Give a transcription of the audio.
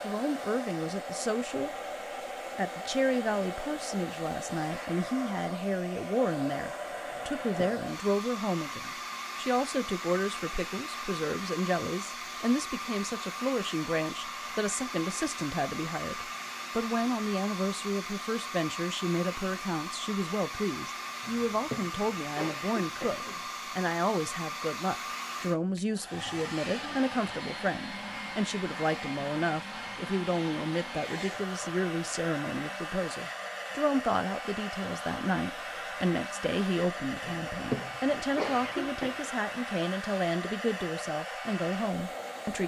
Jerome Irving was at the social at the Cherry Valley Parsonage last night, and he had Harriet Warren there. Took her there and drove her home again. She also took orders for pickles, preserves, and jellies, and this became such a flourishing branch that a second assistant had to be hired. But when, on the anniversary of her first venture, she made up her accounts, she was well pleased. You have often told me I am a born cook, and I always have good luck. Jerome was useful, she admitted, and a comfortable friend, and she would have liked him well enough if he would only omit that ridiculous yearly ceremony of proposal. Jerome thought out the details that night, and next day he opened the campaign. And at 10 o'clock he would take his hat and cane and tell Anne to be good to herself and go home and treat